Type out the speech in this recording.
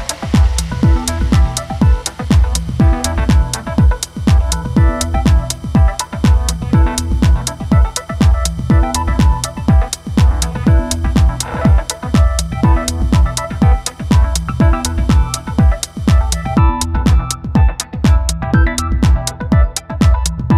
(no speech)